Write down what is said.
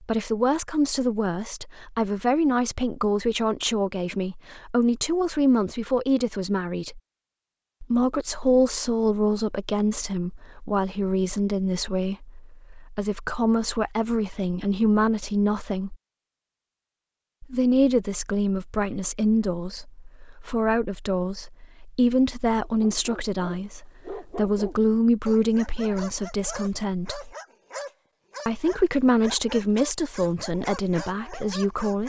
But if the worst comes to the worst, I've a very nice pink gauze which Aunt Shaw gave me, only 2 or 3 months before Edith was married." Margaret's whole soul rose up against him while he reasoned in this way, as if commerce were everything and humanity nothing. They needed this gleam of brightness indoors, for out of doors, even to their uninstructed eyes, there was a gloomy brooding appearance of discontent. "I think we could manage to give Mr. Thornton a dinner back, as you call